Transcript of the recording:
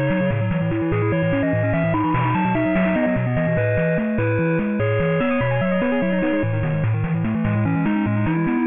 (no speech)